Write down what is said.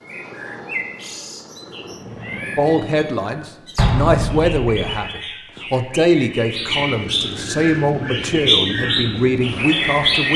Bold headlines, nice weather we are having, or daily gave columns to the same old material you had been reading week after week.